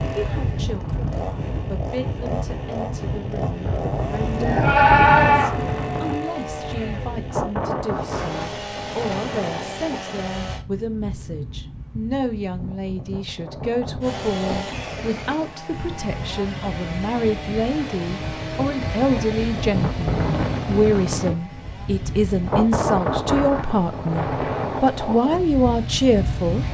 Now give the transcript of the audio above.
He had children, forbid them to enter the room round about the place, unless she invites them to do so, or they are sent there with a message. No young lady should go to a ball without the protection of a married lady or an elderly gentleman. Wearisome. It is an insult to your partner. But while you are cheerful,